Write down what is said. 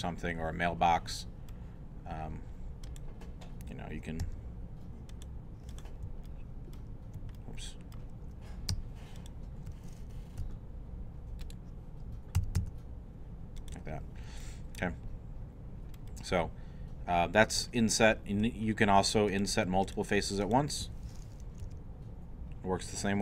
something, or a mailbox. You know, you can, oops. Like that. Okay. So that's inset. You can also inset multiple faces at once. It works the same way.